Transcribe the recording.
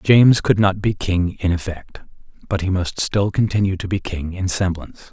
James could not be king in effect, but he must still continue to be king in semblance.